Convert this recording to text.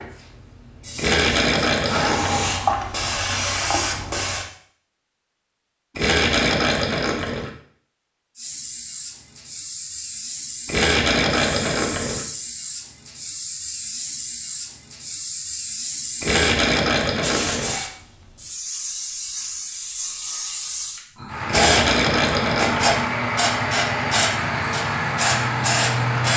(no speech)